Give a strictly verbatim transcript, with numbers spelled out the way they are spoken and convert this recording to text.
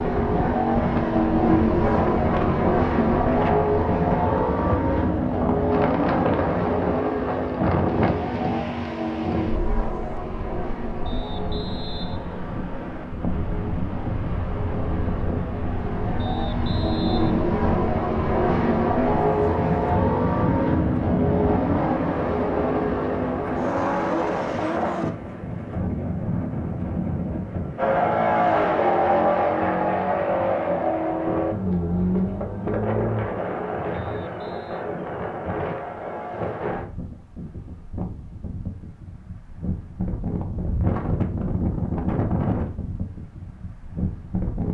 (no speech)